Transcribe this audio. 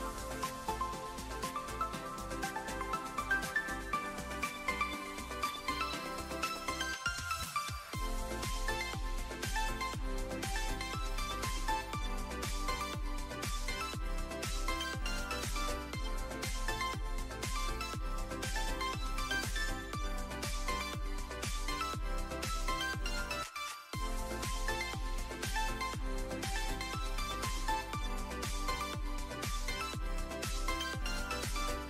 (no speech)